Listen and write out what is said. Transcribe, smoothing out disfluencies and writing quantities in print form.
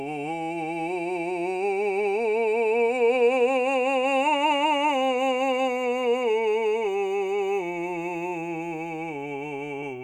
(no speech)